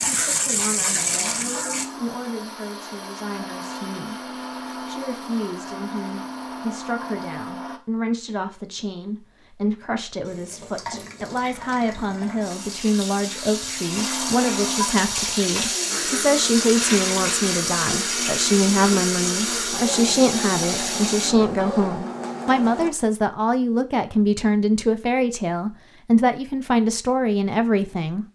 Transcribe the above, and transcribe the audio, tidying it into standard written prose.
and ordered her to resign her team. She refused, and he struck her down, and wrenched it off the chain, and crushed it with his foot. It lies high upon the hill, between the large oak trees, one of which is half decayed. She says she hates me and wants me to die, that she may have my money, but she shan't have it, and she shan't go home. My mother says that all you look at can be turned into a fairy tale, and that you can find a story in everything.